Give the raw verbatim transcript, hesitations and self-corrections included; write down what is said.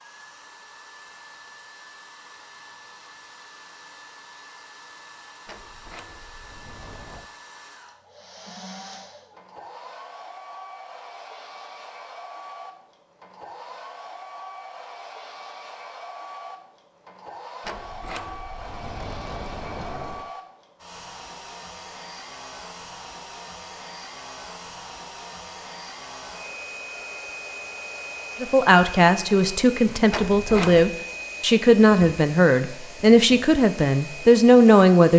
Pitiful outcast who was too contemptible to live, she could not have been heard, and if she could have been, there's no knowing whether